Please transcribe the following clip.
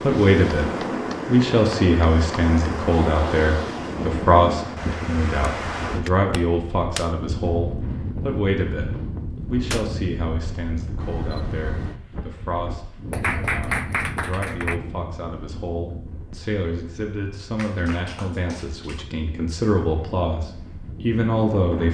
But wait a bit. We shall see how he stands the cold out there. The frost, no doubt, will drive the old fox out of his hole. But wait a bit. We shall see how he stands the cold out there. The frost, no doubt, will drive the old fox out of his hole. Sailors exhibited some of their national dances which gained considerable applause, even although they